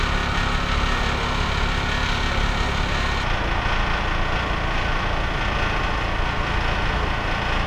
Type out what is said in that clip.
(no speech)